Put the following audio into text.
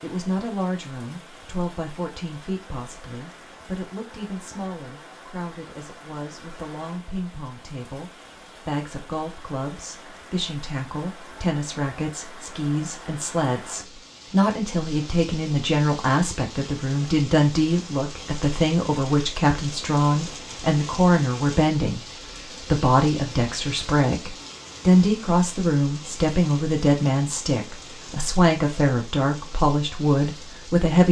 It was not a large room, 12 by 14 feet possibly, but it looked even smaller, crowded as it was with the long ping-pong table, bags of golf clubs, fishing tackle, tennis rackets, skis, and sleds. Not until he had taken in the general aspect of the room did Dundee look at the thing over which Captain Strong and the coroner were bending, the body of Dexter Sprague. Dundee crossed the room, stepping over the dead man's stick, a swank affair of dark, polished wood, with a heavy